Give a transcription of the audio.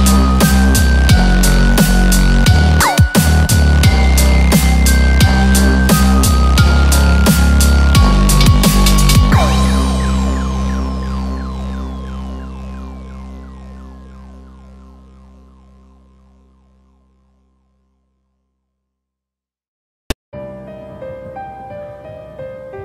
(no speech)